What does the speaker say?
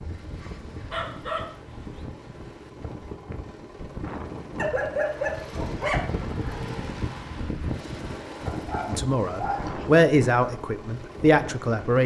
Tomorrow, where is our equipment? Theatrical apparatus.